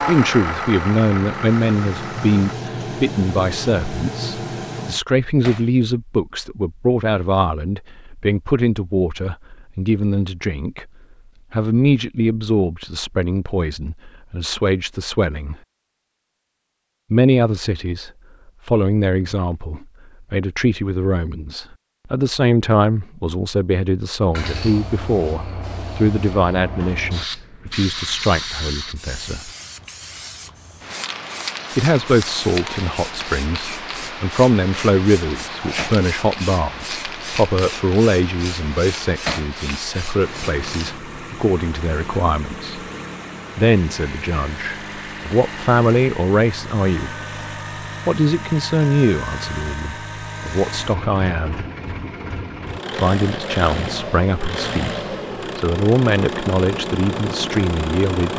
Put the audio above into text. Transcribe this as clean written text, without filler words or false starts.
In truth, we have known that when men have been bitten by serpents, the scrapings of leaves of books that were brought out of Ireland, being put into water and given them to drink, have immediately absorbed the spreading poison and assuaged the swelling. Many other cities, following their example, made a treaty with the Romans. At the same time was also beheaded the soldier who, before, through the divine admonition, refused to strike the holy confessor. It has both salt and hot springs, and from them flow rivers which furnish hot baths, proper for all ages and both sexes, in separate places according to their requirements. Then said the judge, "Of what family or race are you?" "What does it concern you?" answered the woman. "Of what stock I am?" Finding its challenge, sprang up on his feet, so that all men acknowledged that even the stream yielded